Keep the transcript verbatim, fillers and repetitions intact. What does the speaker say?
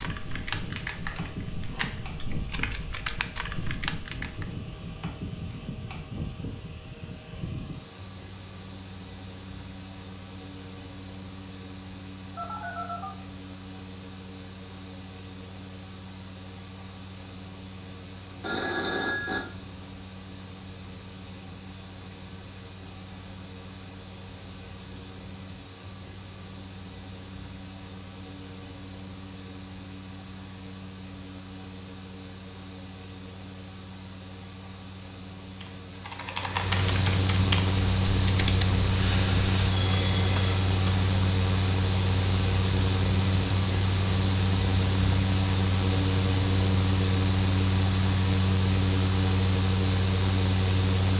(no speech)